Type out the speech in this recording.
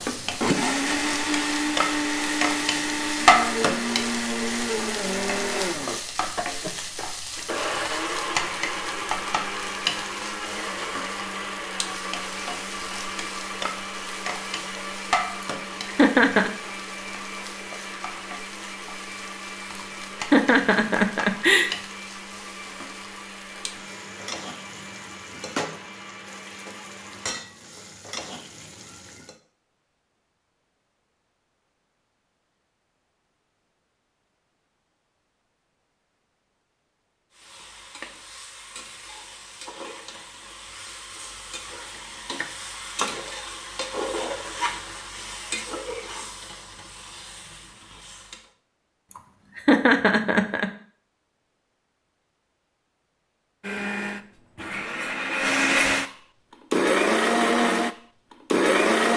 (no speech)